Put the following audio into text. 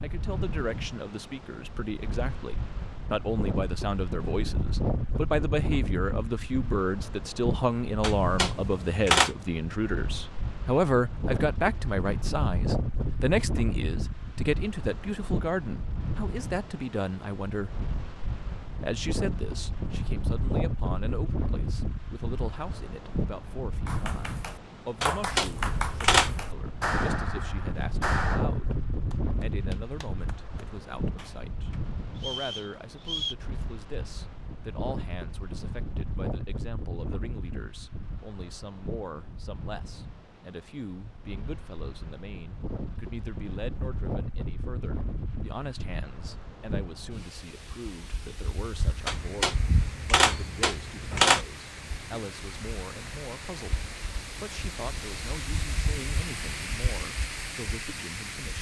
I could tell the direction of the speakers pretty exactly, not only by the sound of their voices, but by the behavior of the few birds that still hung in alarm above the heads of the intruders. However, I've got back to my right size. The next thing is to get into that beautiful garden. How is that to be done, I wonder? As she said this, she came suddenly upon an open place with a little house in it about 4 feet high. Of the mushroom, just as if she had asked it aloud, and in another moment it was out of sight. Or rather, I suppose the truth was this, that all hands were disaffected by the example of the ringleaders, only some more, some less, and a few, being good fellows in the main, could neither be led nor driven any further. The honest hands, and I was soon to see it proved that there were such on board, must have been very stupid fellows. Alice was more and more puzzled, but she thought there was no use in saying anything more till the pigeon had finished.